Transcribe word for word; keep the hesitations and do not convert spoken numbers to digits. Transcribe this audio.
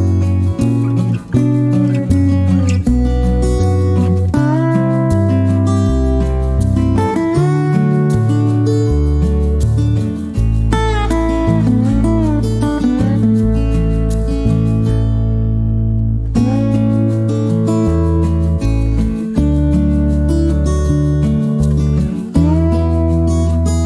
(no speech)